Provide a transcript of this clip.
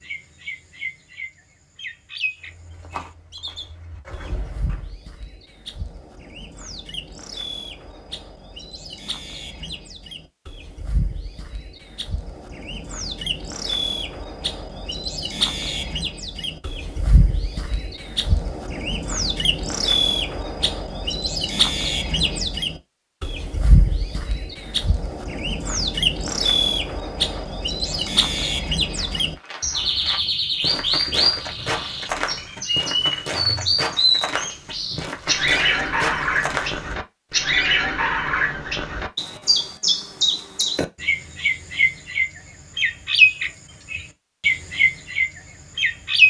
(no speech)